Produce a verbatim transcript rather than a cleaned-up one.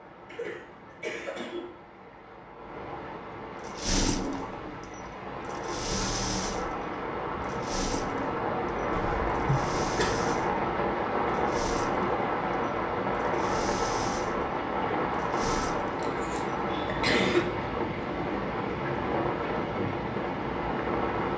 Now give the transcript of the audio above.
(no speech)